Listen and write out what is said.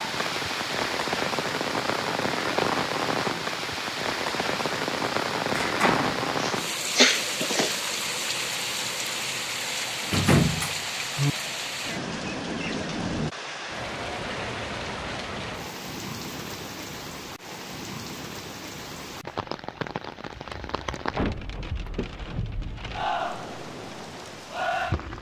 (no speech)